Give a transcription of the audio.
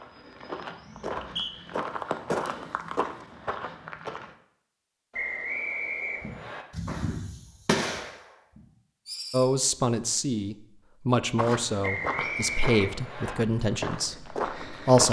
O spun at sea, much more so, is paved with good intentions. Also,